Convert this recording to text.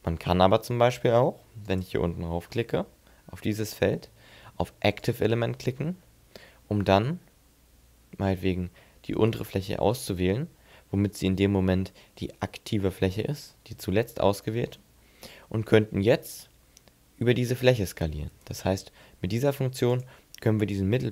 Man kann aber zum Beispiel auch, wenn ich hier unten raufklicke, auf dieses Feld, auf Active Element klicken, um dann meinetwegen die untere Fläche auszuwählen, womit sie in dem Moment die aktive Fläche ist, die zuletzt ausgewählt, und könnten jetzt über diese Fläche skalieren. Das heißt, mit dieser Funktion können wir diesen